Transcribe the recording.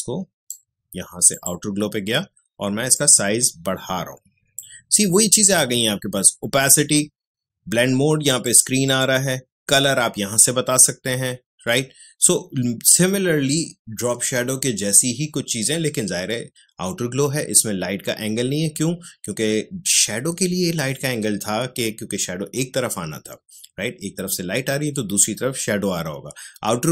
इसको यहाँ से आउटर ग्लो पे गया और मैं इसका साइज बढ़ा रहा हूँ। सी वही चीजें आ गई हैं आपके पास, ओपेसिटी, ब्लेंड मोड, यहाँ पे स्क्रीन आ रहा है, कलर आप यहां से बता सकते हैं, right. So similarly drop shadow के जैसी ही कुछ चीजें, लेकिन जाहिर है आउटर ग्लो है, इसमें लाइट का एंगल नहीं है। क्यों? क्योंकि शैडो के लिए लाइट का एंगल था कि क्योंकि शैडो एक तरफ आना था, राइट, एक तरफ से लाइट आ रही है तो दूसरी तरफ शैडो आ रहा होगा। आउटर